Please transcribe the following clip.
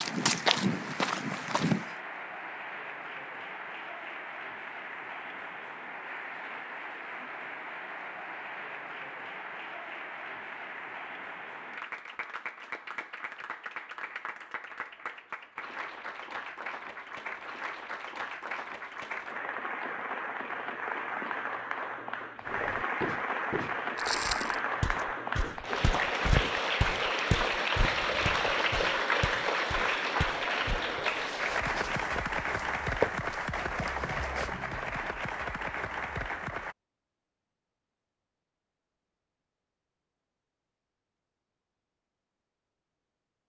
(no speech)